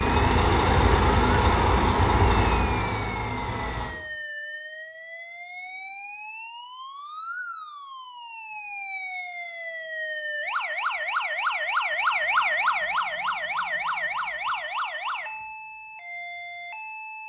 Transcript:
(no speech)